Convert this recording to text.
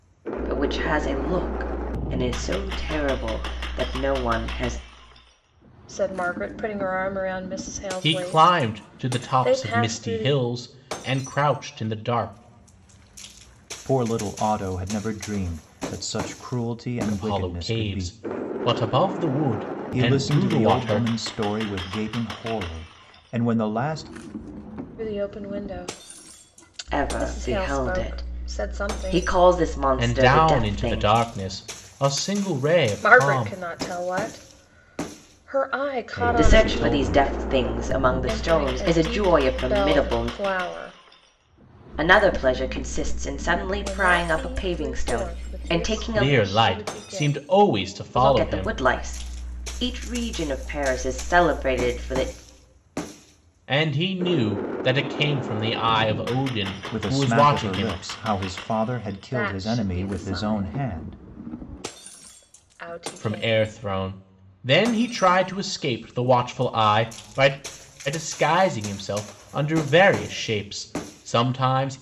but which has a look and is so terrible that no one has, said Margaret, putting her arm around Mrs. Hale's waist. He climbed to the tops of Misty Hills and crouched in the dark. Poor little Otto had never dreamed that such cruelty and wickedness caves, could be. But above the wood, he listened to the old woman's story with gaping horror, and when the last through the open window ever beheld it, said something. He calls this monster and down into the darkness, a single ray of Margaret could not tell what. Her eye caught on the search for these deaf things among the stones is a joy of formidable flower. Another pleasure consists in suddenly prying up a paving stone and taking a clear light seemed always to follow him. Look at the woodlice. Each region of Paris is celebrated for the... And he knew that it came from the eye of Odin, with who was watching him. Lips, how his father had killed his enemy with his own hand. From Airthrone. Then he tried to escape the watchful eye by disguising himself under various shapes. Sometimes